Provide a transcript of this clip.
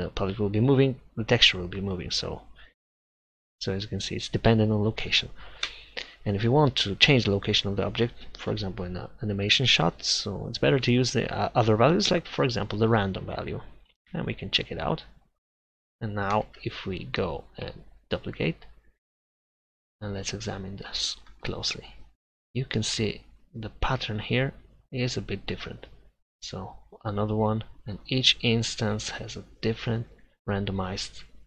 public will be moving, the texture will be moving. So as you can see, it's dependent on location. And if you want to change the location of the object, for example in an animation shot, so it's better to use the other values, like for example the random value. And we can check it out. And now if we go and duplicate, and let's examine this closely, you can see the pattern here is a bit different. So another one, and each instance has a different randomized